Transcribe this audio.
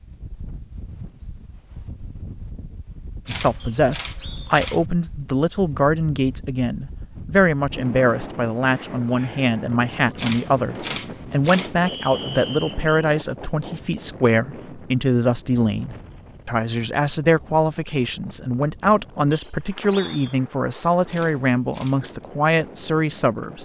Self-possessed, I opened the little garden gate again, very much embarrassed by the latch on one hand and my hat on the other, and went back out of that little paradise of 20 feet square into the dusty lane. Advertisers asked their qualifications and went out on this particular evening for a solitary ramble amongst the quiet Surrey suburbs,